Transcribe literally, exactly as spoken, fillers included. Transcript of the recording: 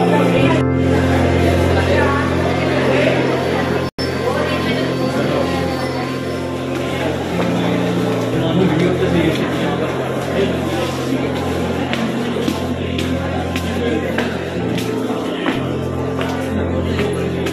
(no speech)